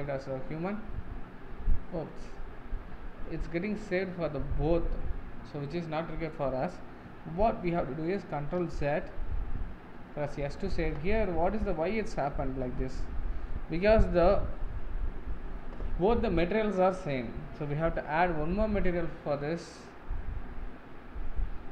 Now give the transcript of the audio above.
as a human. Oops, it's getting saved for the both, so which is not required for us. What we have to do is Control Z, press yes to save. Here what is the why it's happened like this, because both the materials are same, so we have to add one more material for this.